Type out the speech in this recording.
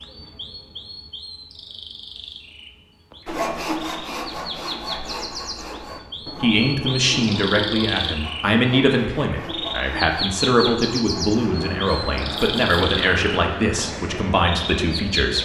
He aimed the machine directly at him. I am in need of employment. I've had considerable to do with balloons and aeroplanes, but never with an airship like this, which combines the two features.